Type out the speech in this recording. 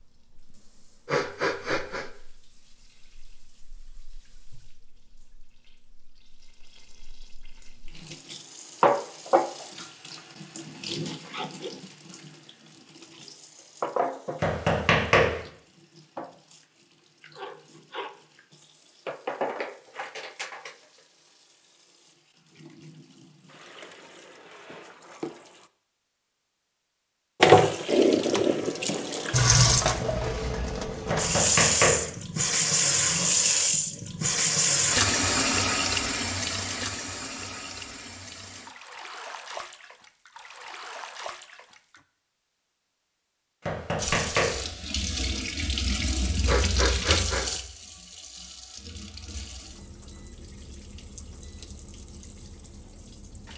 (no speech)